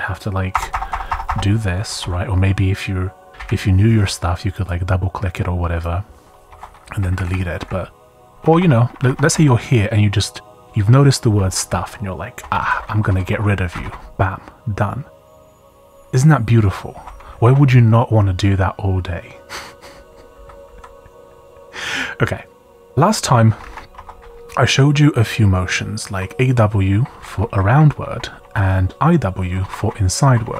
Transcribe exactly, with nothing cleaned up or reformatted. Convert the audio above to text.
have to like do this, right? Or maybe if you if you knew your stuff, you could like double click it or whatever and then delete it. But, or you know, let's say you're here and you just, you've noticed the word stuff and you're like, ah, I'm gonna get rid of you. Bam, done. Isn't that beautiful? Why would you not want to do that all day? Okay, last time I showed you a few motions like A W for around word and I W for inside word.